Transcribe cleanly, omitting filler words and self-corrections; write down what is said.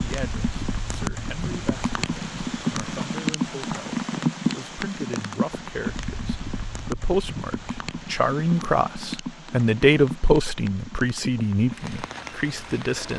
The address, Sir Henry Baxter, Northumberland Hotel, was printed in rough characters. The postmark, Charing Cross, and the date of posting the preceding evening increased the distance